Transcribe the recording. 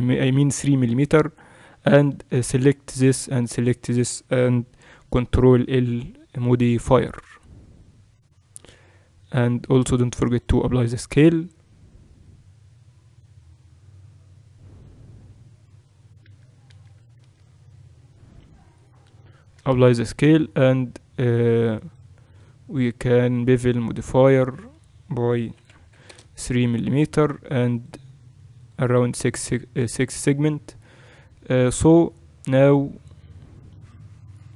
3 millimeter, and select this and select this and control L modifier, and also don't forget to apply the scale. Apply the scale, and we can bevel modifier by 3 millimeter and around 6 segment. So now